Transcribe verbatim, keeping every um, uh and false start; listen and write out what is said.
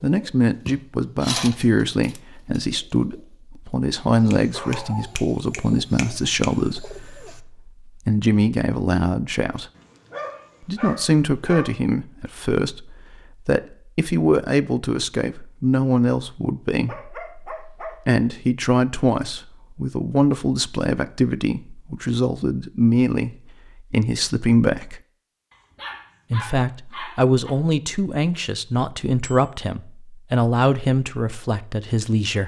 The next minute, Jip was barking furiously as he stood upon his hind legs, resting his paws upon his master's shoulders, and Jimmy gave a loud shout. It did not seem to occur to him at first that if he were able to escape, no one else would be, and he tried twice with a wonderful display of activity which resulted merely in his slipping back. In fact, I was only too anxious not to interrupt him, and allowed him to reflect at his leisure.